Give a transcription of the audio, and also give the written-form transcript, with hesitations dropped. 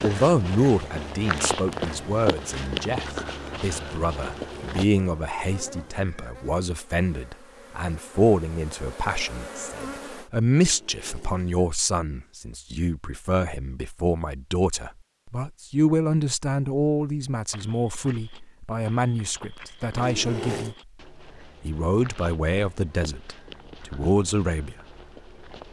Although Nur ad-Din spoke these words in jest, his brother, being of a hasty temper, was offended, and falling into a passion, said, "A mischief upon your son, since you prefer him before my daughter. But you will understand all these matters more fully by a manuscript that I shall give you." He rode by way of the desert towards Arabia.